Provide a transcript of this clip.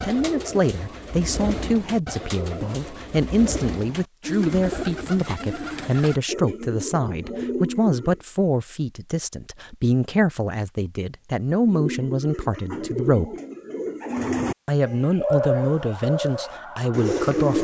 10 minutes later they saw 2 heads appear above, and instantly withdrew their feet from the bucket and made a stroke to the side, which was but 4 feet distant, being careful as they did that no motion was imparted to the rope. "I have none other mode of vengeance. I will cut off